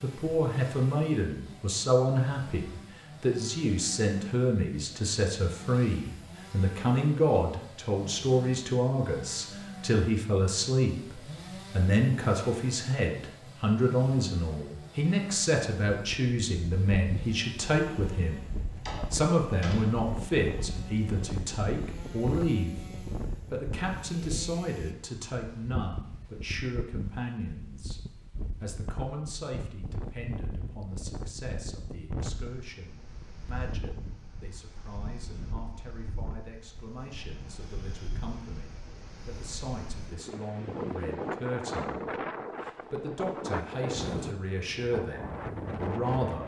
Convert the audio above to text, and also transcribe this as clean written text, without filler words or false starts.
The poor heifer maiden was so unhappy that Zeus sent Hermes to set her free, and the cunning god told stories to Argus till he fell asleep, and then cut off his head, 100 eyes and all. He next set about choosing the men he should take with him. Some of them were not fit either to take or leave, but the captain decided to take none but sure companions, as the common safety depended upon the success of the excursion. Imagine the surprise and half-terrified exclamations of the little company at the sight of this long red curtain. But the doctor hastened to reassure them, or rather